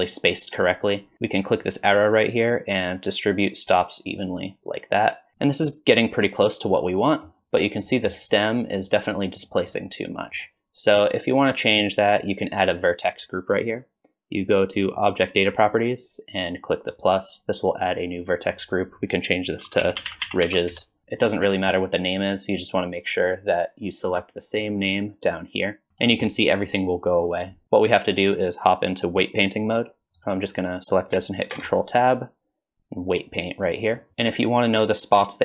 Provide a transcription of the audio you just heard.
spaced correctly. We can click this arrow right here and distribute stops evenly like that. And this is getting pretty close to what we want, but you can see the stem is definitely displacing too much. So if you want to change that, you can add a vertex group right here. You go to Object Data Properties and click the plus. This will add a new vertex group. We can change this to ridges. It doesn't really matter what the name is. You just want to make sure that you select the same name down here. And you can see everything will go away. What we have to do is hop into weight painting mode. So I'm just going to select this and hit Control Tab and weight paint right here. And if you want to know the spots that